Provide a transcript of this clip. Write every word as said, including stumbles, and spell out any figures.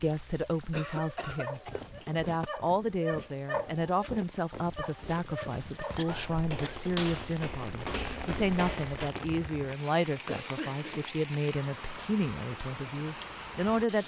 guest had opened his house to him, and had asked all the Dales there, and had offered himself up as a sacrifice at the cool shrine of a serious dinner party, to say nothing of that easier and lighter sacrifice which he had made in a pecuniary point of view, in order that